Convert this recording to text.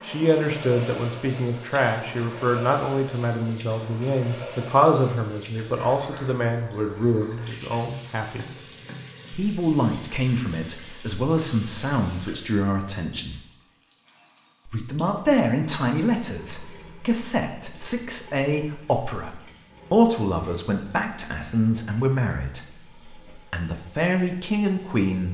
She understood that when speaking of trash he referred not only to Mademoiselle Guyon, the cause of her misery, but also to the man who had ruined his own happiness. Feeble light came from it, as well as some sounds which drew our attention. Read the mark there in tiny letters. Cassette 6A Opera. Mortal lovers went back to Athens and were married. And the fairy king and queen